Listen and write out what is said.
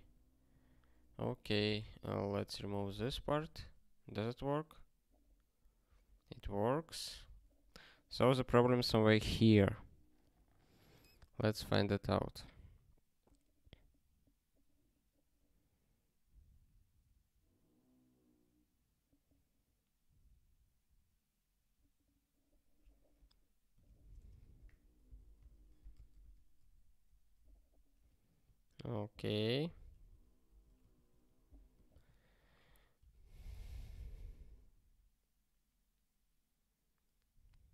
Okay, let's remove this part. Does it work? It works. So the problem is somewhere here. Let's find it out. Okay.